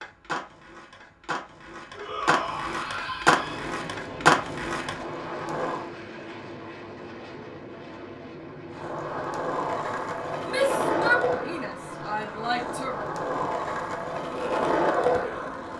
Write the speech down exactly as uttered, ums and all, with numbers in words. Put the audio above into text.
Mister Penis, I'd like to...